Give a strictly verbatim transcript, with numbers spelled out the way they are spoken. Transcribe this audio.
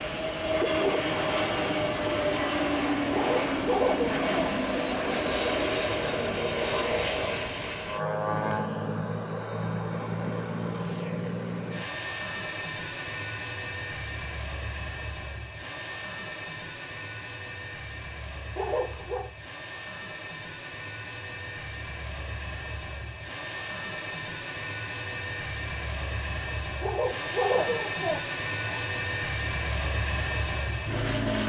(no speech)